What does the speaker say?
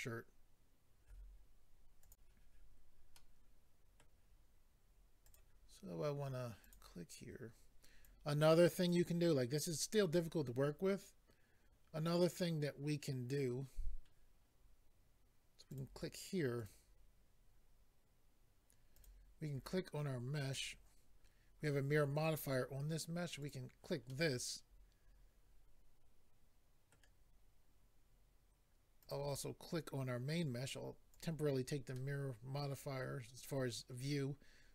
shirt. So I want to click here. Another thing you can do, like this is still difficult to work with. Another thing that we can do, so we can click here. We can click on our mesh. We have a mirror modifier on this mesh. We can click this. I'll also click on our main mesh. I'll temporarily take the mirror modifier as far as view.